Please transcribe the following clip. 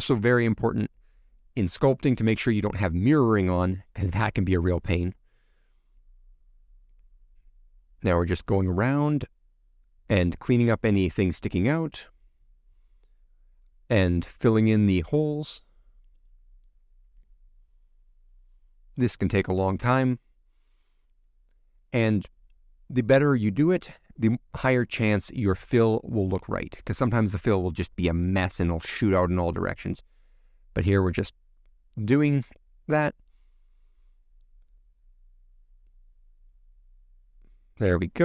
So very important in sculpting to make sure you don't have mirroring on, because that can be a real pain. Now we're just going around and cleaning up anything sticking out and filling in the holes. This can take a long time, and the better you do it, the higher chance your fill will look right, because sometimes the fill will just be a mess and it'll shoot out in all directions. But here we're just doing that. There we go.